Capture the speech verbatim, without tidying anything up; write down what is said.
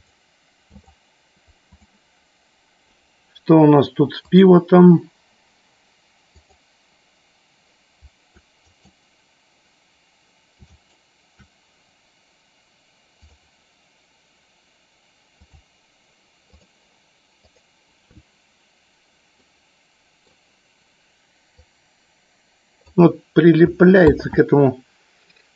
Что у нас тут с пивотом? Вот прилепляется к этому